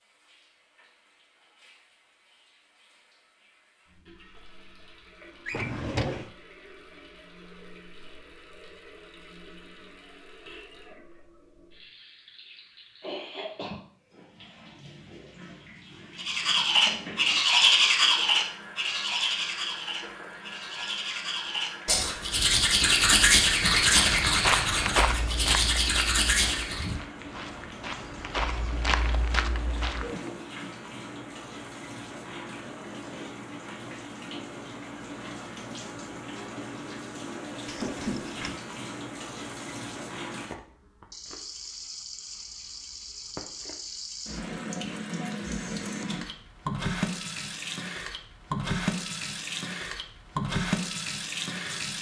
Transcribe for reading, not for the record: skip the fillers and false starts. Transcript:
(no speech)